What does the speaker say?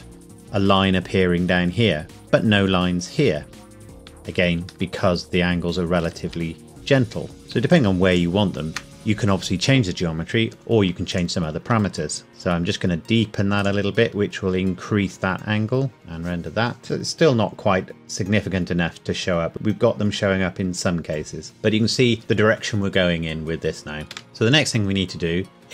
a line appearing down here, but no lines here. Again, because the angles are relatively gentle. So depending on where you want them, you can obviously change the geometry or you can change some other parameters. So I'm just going to deepen that a little bit, which will increase that angle and render that. So it's still not quite significant enough to show up. We've got them showing up in some cases, but you can see the direction we're going in with this now. So the next thing we need to do